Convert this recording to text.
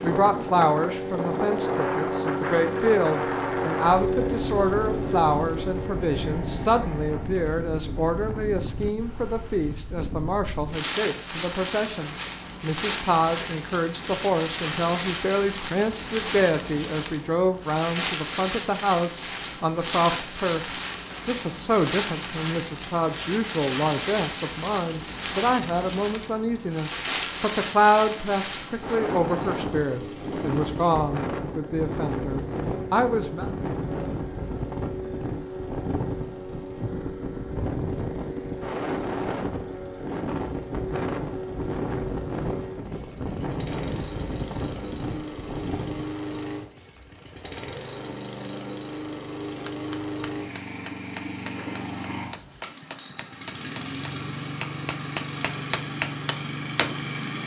We brought flowers from the fenced thickets of the great field, and out of the disorder of flowers and provisions suddenly appeared as orderly a scheme for the feast as the marshal had shaped for the procession. Mrs. Todd encouraged the horse until he fairly pranced with gaiety as we drove round to the front of the house on the soft turf. This was so different from Mrs. Todd's usual largesse of mind that I had a moment's uneasiness, but the cloud passed quickly over her spirit and was gone with the offender. I was